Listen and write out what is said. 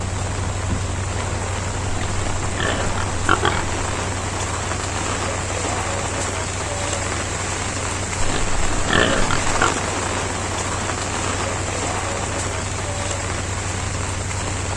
(no speech)